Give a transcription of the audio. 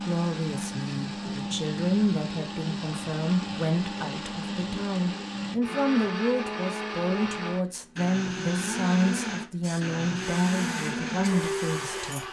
Gloriously, the children that had been confirmed went out of the town, and from the wood was borne towards them the sounds of the unknown bell with wonderful step.